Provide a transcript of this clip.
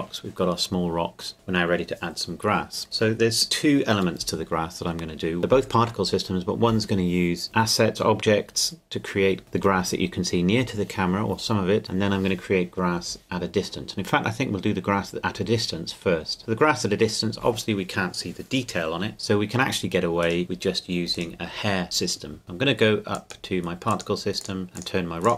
We've got our small rocks. We're now ready to add some grass. So there's two elements to the grass that I'm going to do. They're both particle systems, but one's going to use assets, objects, to create the grass that you can see near to the camera, or some of it, and then I'm going to create grass at a distance. And in fact, I think we'll do the grass at a distance first. So the grass at a distance, obviously we can't see the detail on it, so we can actually get away with just using a hair system. I'm going to go up to my particle system and turn my rock